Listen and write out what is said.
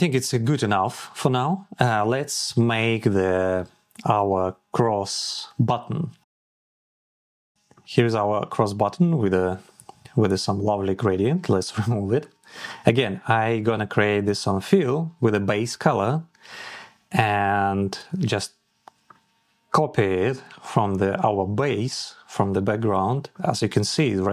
think it's good enough for now. Let's make our cross button. Here's our cross button with some lovely gradient. Let's remove it. Again, I'm gonna create this on fill with a base color and just copy it from our base, from the background. As you can see, right